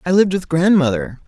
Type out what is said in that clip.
I lived with grandmother.